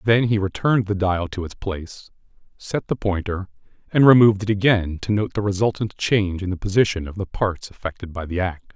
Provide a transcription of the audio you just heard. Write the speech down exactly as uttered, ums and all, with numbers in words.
Then he returned the dial to its place, set the pointer, and removed it again to note the resultant change in the position of the parts affected by the act.